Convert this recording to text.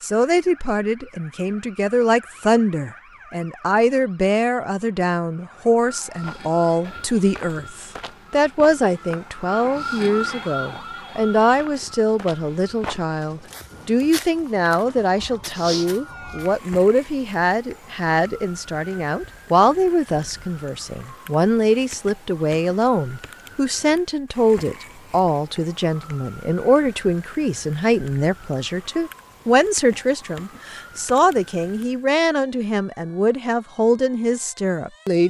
So they departed and came together like thunder, and either bare other down, horse and all, to the earth. That was, I think, 12 years ago, and I was still but a little child. Do you think now that I shall tell you what motive he had in starting out? While they were thus conversing, one lady slipped away alone, who sent and told it all to the gentlemen, in order to increase and heighten their pleasure too. When Sir Tristram saw the king, he ran unto him and would have holden his stirrup. Lady,